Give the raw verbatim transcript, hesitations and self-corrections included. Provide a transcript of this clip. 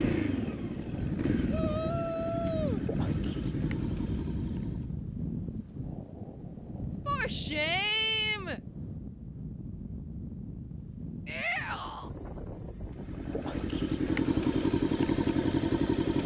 For shame! Ew!